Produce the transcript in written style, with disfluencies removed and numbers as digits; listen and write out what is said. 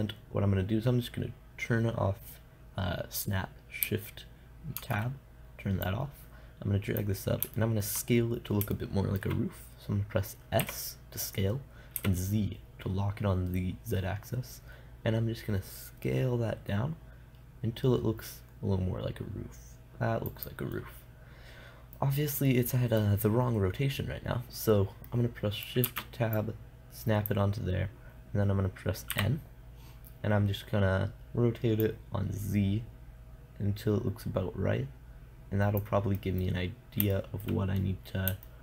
And what I'm going to do is I'm just going to turn off snap, shift, tab, turn that off. I'm going to drag this up and I'm going to scale it to look a bit more like a roof. So I'm going to press S to scale and Z to lock it on the Z axis. And I'm just going to scale that down until it looks a little more like a roof. That looks like a roof. Obviously it's at the wrong rotation right now, so I'm going to press Shift, Tab, snap it onto there, and then I'm going to press N, and I'm just going to rotate it on Z until it looks about right, and that'll probably give me an idea of what I need to